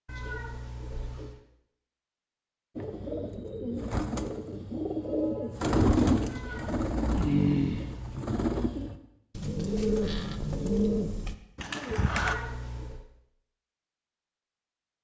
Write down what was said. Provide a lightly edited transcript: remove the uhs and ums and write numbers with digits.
(no speech)